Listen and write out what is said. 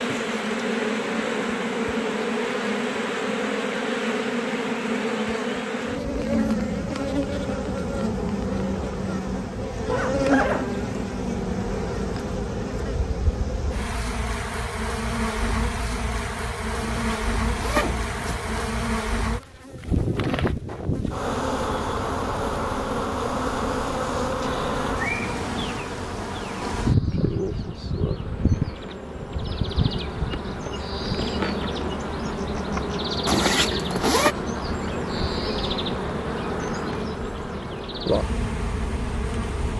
Wow.